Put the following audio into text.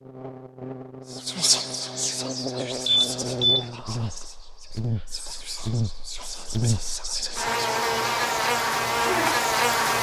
(no speech)